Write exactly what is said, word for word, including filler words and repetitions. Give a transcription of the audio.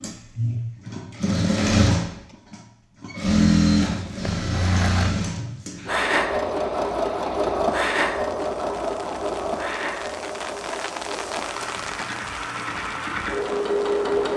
(no speech)